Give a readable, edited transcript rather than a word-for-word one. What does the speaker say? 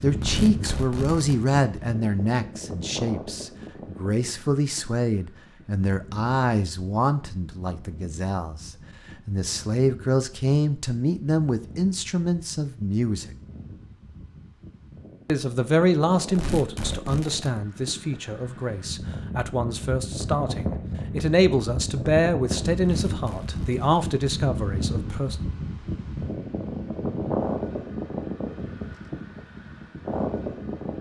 Their cheeks were rosy red, and their necks and shapes gracefully swayed, and their eyes wantoned like the gazelle's. And the slave girls came to meet them with instruments of music. It is of the very last importance to understand this feature of grace at one's first starting. It enables us to bear with steadiness of heart the after discoveries of